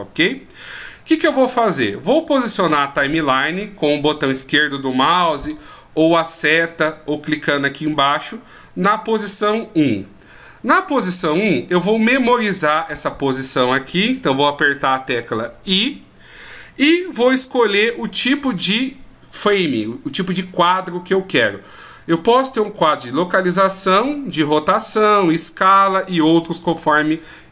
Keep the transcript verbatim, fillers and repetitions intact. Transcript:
ok? O que, que eu vou fazer? Vou posicionar a timeline com o botão esquerdo do mouse ou a seta, ou clicando aqui embaixo, na posição um. Na posição um, eu vou memorizar essa posição aqui, então vou apertar a tecla I e vou escolher o tipo de frame, o tipo de quadro que eu quero. Eu posso ter um quadro de localização, de rotação, escala e outros conforme